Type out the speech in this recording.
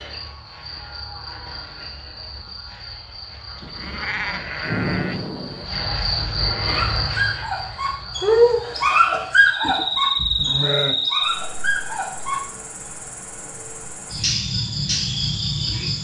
(no speech)